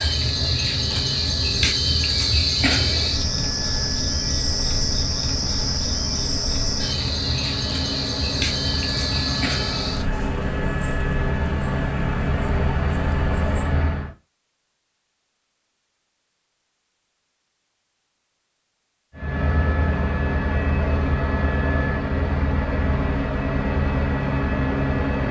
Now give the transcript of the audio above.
(no speech)